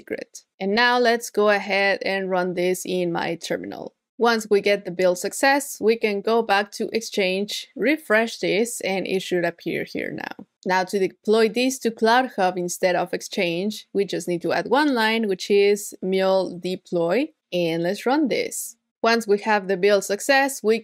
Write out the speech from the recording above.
secret. And now let's go ahead and run this in my terminal. Once we get the build success, we can go back to Exchange, refresh this, and it should appear here now. Now to deploy this to Cloud Hub instead of Exchange, we just need to add one line, which is mule deploy, and let's run this. Once we have the build success, we